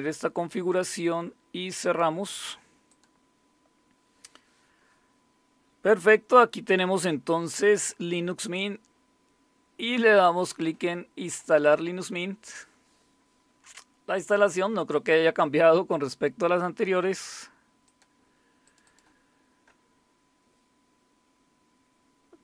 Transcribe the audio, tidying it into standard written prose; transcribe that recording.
esta configuración y cerramos. Perfecto, aquí tenemos entonces Linux Mint y le damos clic en instalar Linux Mint. La instalación no creo que haya cambiado con respecto a las anteriores.